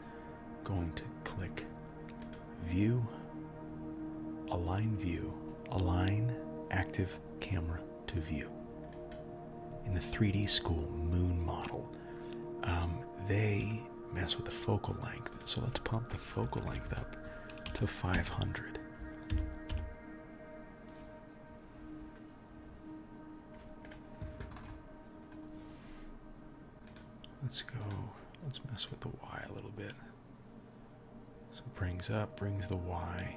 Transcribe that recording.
going to click View, Align View, Align Active Camera to View. In the 3D School Moon model, they mess with the focal length. So let's pump the focal length up to 500. Let's mess with the Y a little bit. So it brings up, brings the Y